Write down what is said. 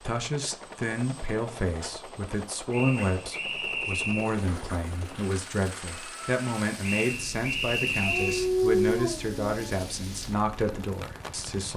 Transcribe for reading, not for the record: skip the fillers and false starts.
Tasha's thin, pale face, with its swollen lips, was more than plain. It was dreadful. That moment, a maid sent by the Countess, who had noticed her daughter's absence, knocked at the door.